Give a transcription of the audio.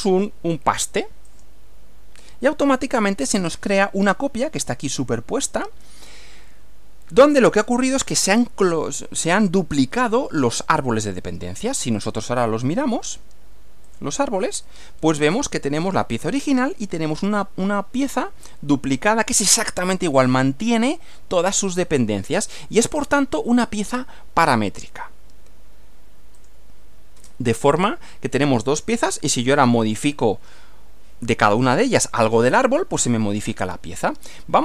un paste y automáticamente se nos crea una copia que está aquí superpuesta, donde lo que ha ocurrido es que se han duplicado los árboles de dependencias. Si nosotros ahora los miramos, los árboles, pues vemos que tenemos la pieza original y tenemos una pieza duplicada que es exactamente igual, mantiene todas sus dependencias y es por tanto una pieza paramétrica. De forma que tenemos dos piezas y si yo ahora modifico de cada una de ellas algo del árbol, pues se me modifica la pieza.